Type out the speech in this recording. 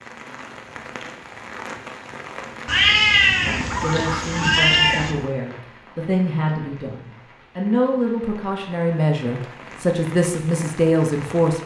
The nurse soon felt herself aware. The thing had to be done, and no little precautionary measure, such as this of Mrs. Dale's enforced